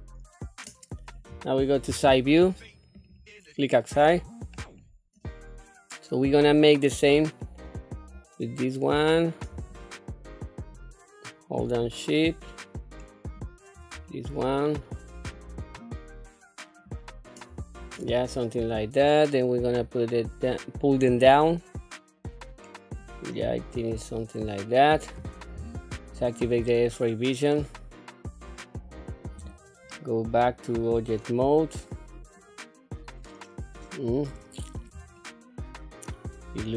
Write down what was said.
Now we go to side view, click outside. So we're gonna make the same with this one. Hold down shift, this one. Yeah, something like that. Then we're gonna put it down, pull them down. Yeah, I think it's something like that. Let's activate the X-ray vision. Go back to object mode.